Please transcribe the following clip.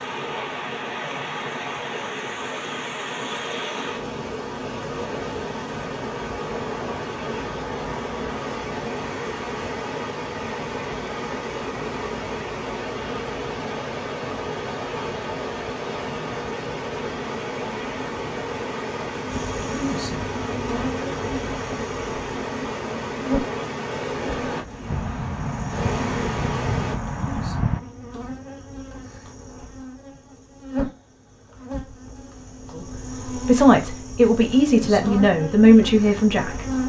Besides, it will be easy to let me know the moment you hear from Jack.